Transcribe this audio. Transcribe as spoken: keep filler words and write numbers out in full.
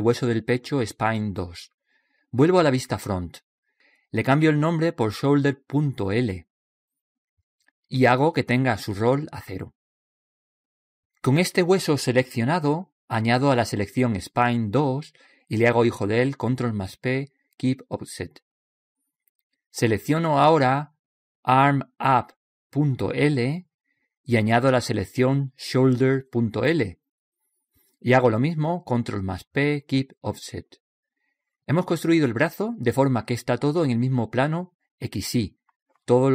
hueso del pecho Spine dos. Vuelvo a la vista front. Le cambio el nombre por shoulder.l y hago que tenga su rol a cero. Con este hueso seleccionado, añado a la selección Spine dos y le hago hijo de él control más P, Keep Offset. Selecciono ahora armup.l y añado la selección shoulder.l y hago lo mismo, control más P, Keep Offset. Hemos construido el brazo de forma que está todo en el mismo plano equis y, todo